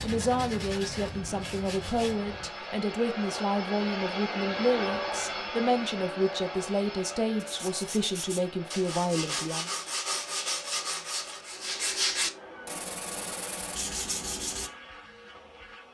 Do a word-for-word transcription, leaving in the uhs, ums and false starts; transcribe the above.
In his early days he had been something of a poet, and had written his large volume of rhythmic lyrics, the mention of which at his later stage was sufficient to make him feel violently young.